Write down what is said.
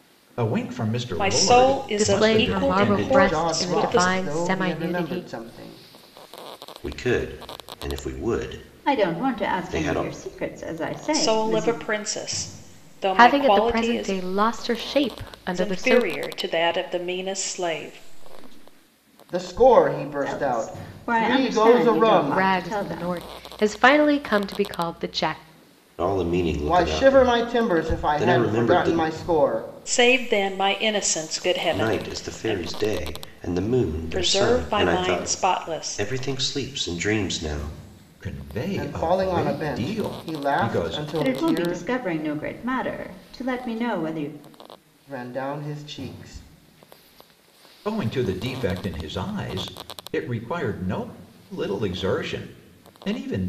A wink from Mr. My soul is of equal importance in the divine semi-nudity. We could, and if we would. I don't want to ask any of your secrets, as I say. Soul of a princess, though my quality at the present day lost her shape under the inferior to that of the meanest slave. The score, he burst out. 3 goes a rum. Rags of the North has finally come to be called the Jack. All the meaning. Why shiver my timbers if I hadn't forgotten my score? Save then my innocence, good heaven. Night is the fairy's day, and the moon their sun. Preserve my mind spotless. Everything sleeps and dreams now. Convey and falling on a bench, he laughed until it will be discovering no great matter to let me know whether you ran down his cheeks. Owing to the defect in his eyes, it required no little exertion, and even